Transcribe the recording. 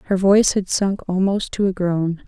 Her voice had sunk almost to a groan.